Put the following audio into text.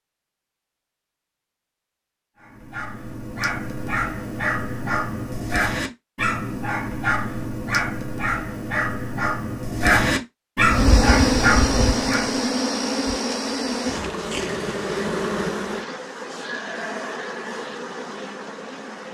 (no speech)